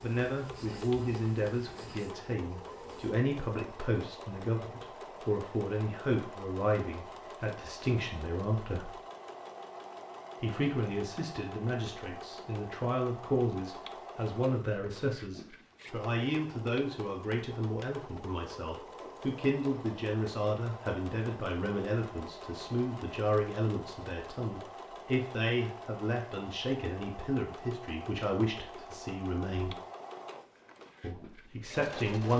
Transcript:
but never with all his endeavours could he attain to any public post in the government, or afford any hope of arriving at distinction thereafter. He frequently assisted the magistrates in the trial of causes as one of their assessors, but I yield to those who are greater and more eloquent than myself, who kindled with generous ardour have endeavoured by Roman eloquence to smooth the jarring elements of their tongue, if they have left unshaken any pillar of history which I wished to see remain. Excepting one